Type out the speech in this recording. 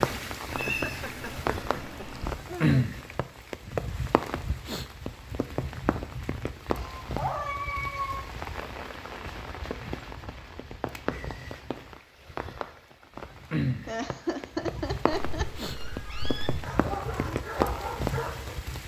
(no speech)